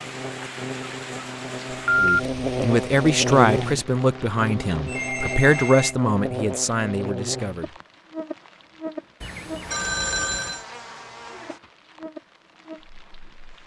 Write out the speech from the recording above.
And with every stride, Crispin looked behind him, prepared to rest the moment he had signed they were discovered.